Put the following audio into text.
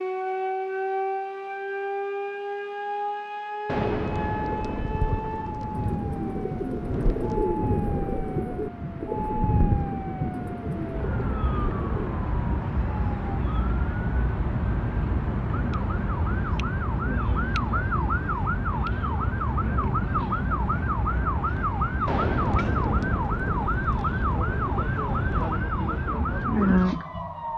(no speech)